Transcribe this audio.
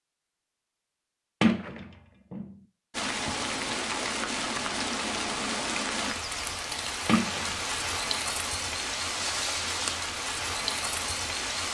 (no speech)